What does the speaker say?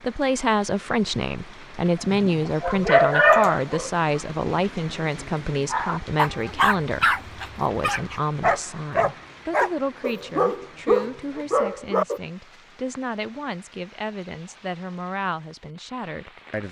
The place has a French name, and its menus are printed on a card the size of a life insurance company's complimentary calendar. Always an ominous sign. But the little creature, true to her sex instinct, does not at once give evidence that her morale has been shattered.